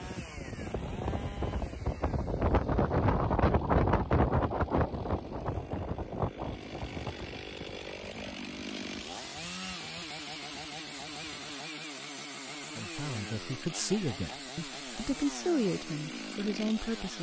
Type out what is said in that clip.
If he could see again. To conciliate him for his own purposes.